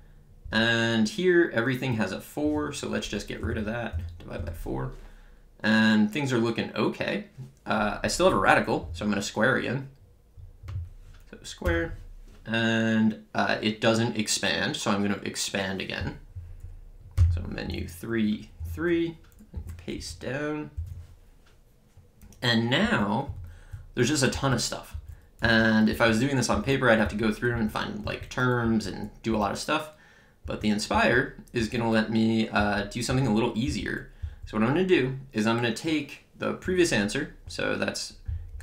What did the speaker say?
And here everything has a 4, so let's just get rid of that. Divide by 4. And things are looking okay. I still have a radical, so I'm going to square again. So square. And it doesn't expand, so I'm going to expand again. So menu 3, 3, paste down. And now there's just a ton of stuff. And if I was doing this on paper, I'd have to go through and find like terms and do a lot of stuff. But the Inspire is going to let me do something a little easier. So what I'm going to do is I'm going to take the previous answer, so that's